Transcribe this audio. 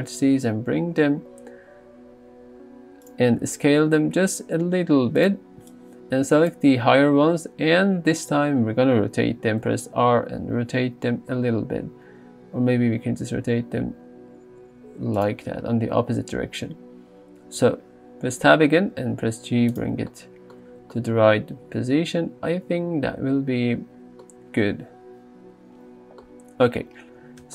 vertices and bring them and scale them just a little bit and select the higher ones, and this time we're gonna rotate them. Press R and rotate them a little bit, or maybe we can just rotate them like that on the opposite direction. So press tab again and press G, bring it to the right position. I think that will be good. Okay,